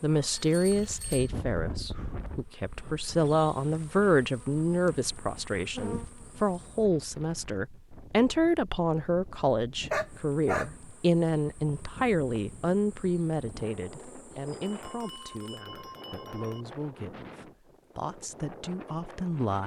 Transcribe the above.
The mysterious Kate Ferris, who kept Priscilla on the verge of nervous prostration for a whole semester, entered upon her college career in an entirely unpremeditated and impromptu manner that blows will give, thoughts that do often lie